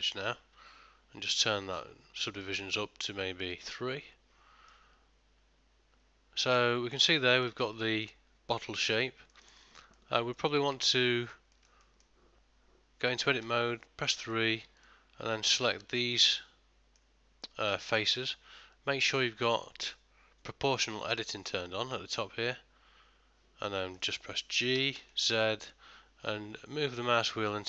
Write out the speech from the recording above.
now and just turn that subdivisions up to maybe 3. So we can see there we've got the bottle shape. We probably want to go into edit mode, press 3, and then select these faces. Make sure you've got proportional editing turned on at the top here, and then just press G, Z, and move the mouse wheel